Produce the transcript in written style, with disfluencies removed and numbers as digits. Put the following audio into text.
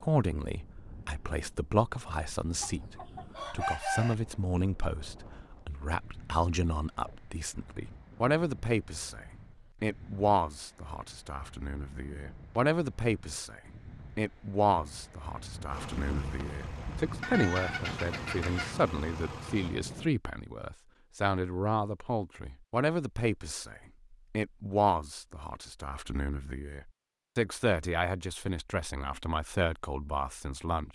Accordingly, I placed the block of ice on the seat, took off some of its Morning Post, and wrapped Algernon up decently. Whatever the papers say, it was the hottest afternoon of the year. Whatever the papers say, it was the hottest afternoon of the year. 6 pennyworth, I said, feeling suddenly that Celia's 3 pennyworth sounded rather paltry. Whatever the papers say, it was the hottest afternoon of the year. 6:30, I had just finished dressing after my 3rd cold bath since lunch.